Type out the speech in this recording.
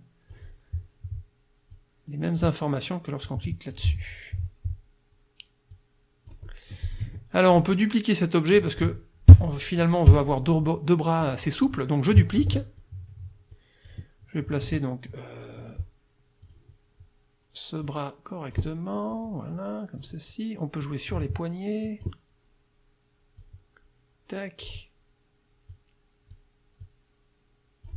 les mêmes informations que lorsqu'on clique là-dessus. Alors on peut dupliquer cet objet parce que finalement on veut avoir deux bras assez souples, donc je duplique. Je vais placer donc ce bras correctement, voilà, comme ceci. On peut jouer sur les poignets. Tac.